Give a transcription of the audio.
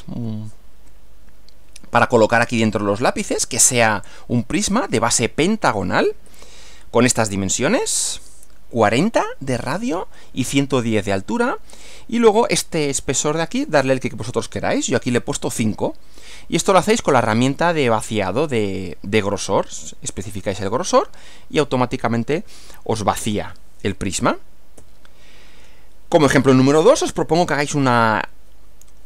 para colocar aquí dentro los lápices, que sea un prisma de base pentagonal, con estas dimensiones, 40 de radio y 110 de altura, y luego este espesor de aquí, darle el que vosotros queráis. Yo aquí le he puesto 5, y esto lo hacéis con la herramienta de vaciado de grosor. Especificáis el grosor y automáticamente os vacía el prisma. Como ejemplo número 2, os propongo que hagáis una